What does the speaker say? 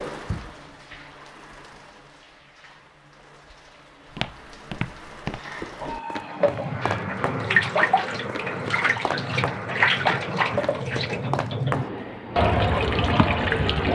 (no speech)